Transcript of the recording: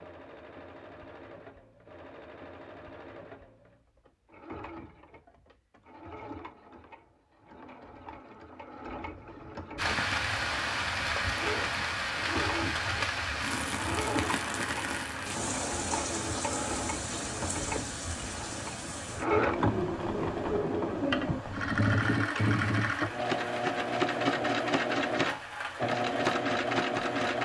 (no speech)